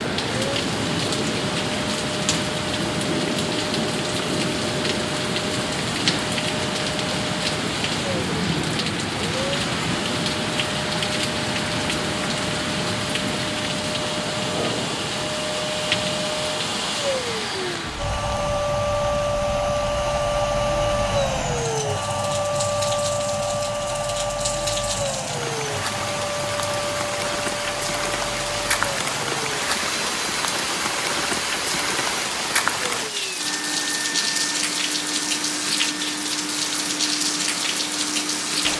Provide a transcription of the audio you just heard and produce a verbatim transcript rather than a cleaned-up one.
(no speech)